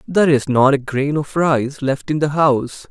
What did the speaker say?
There is not a grain of rice left in the house.